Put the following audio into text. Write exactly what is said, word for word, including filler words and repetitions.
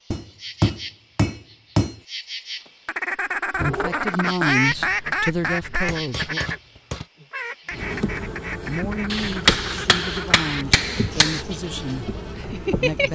Infected minds to their deaf pillows. Morning Eve, see the divine, then the physician. Macbeth.